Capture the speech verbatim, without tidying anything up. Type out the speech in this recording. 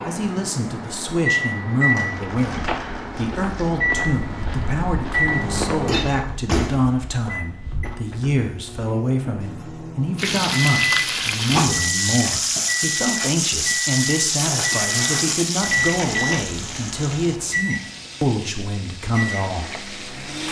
As he listened to the swish and murmur of the wind, the earth-old tune with the power to carry the soul back to the dawn of time, the years fell away from him, and he forgot much, remembering more. He felt anxious and dissatisfied, as if he could not go away until he had seen. Foolish wind, come at all.